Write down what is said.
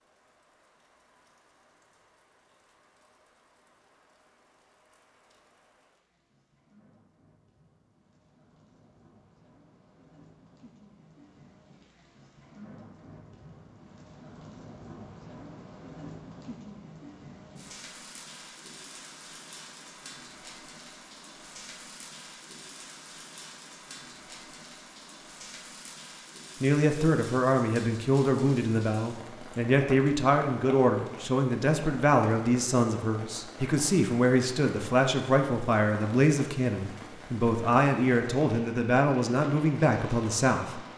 Nearly a third of her army had been killed or wounded in the battle, and yet they retired in good order, showing the desperate valor of these sons of hers. He could see from where he stood the flash of rifle fire and the blaze of cannon, and both eye and ear told him that the battle was not moving back upon the south,